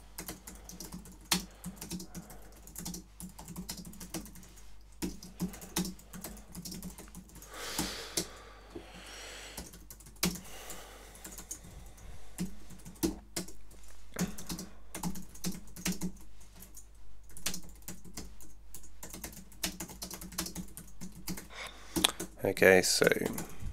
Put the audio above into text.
Okay, so